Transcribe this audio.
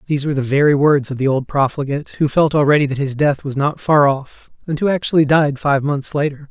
These were the very words of the old profligate, who felt already that his death was not far off, and who actually died 5 months later.